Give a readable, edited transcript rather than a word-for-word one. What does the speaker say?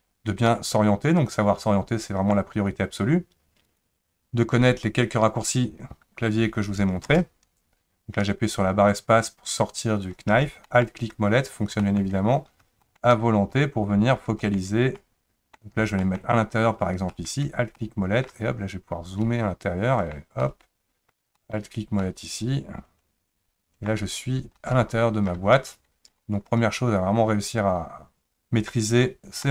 de bien s'orienter. Donc savoir s'orienter, c'est vraiment la priorité absolue. De connaître les quelques raccourcis clavier que je vous ai montrés. Donc là, j'appuie sur la barre espace pour sortir du knife. Alt, clic, molette fonctionne bien évidemment à volonté pour venir focaliser. Donc là, je vais les mettre à l'intérieur, par exemple ici. Alt, clic, molette. Et hop, là, je vais pouvoir zoomer à l'intérieur. Et hop, Alt, clic, molette ici. Et là, je suis à l'intérieur de ma boîte. Donc, première chose, à vraiment réussir à maîtriser ces